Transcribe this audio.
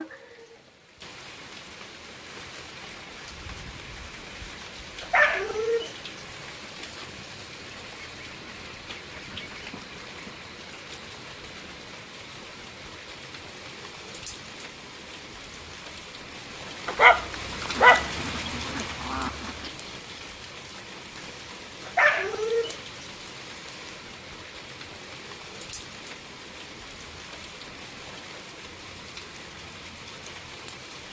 (no speech)